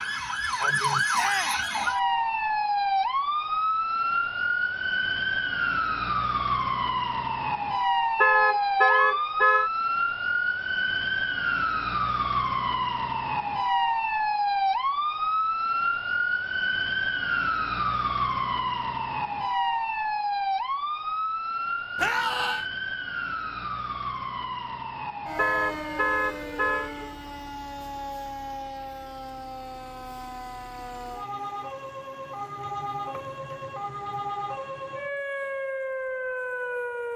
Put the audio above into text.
(no speech)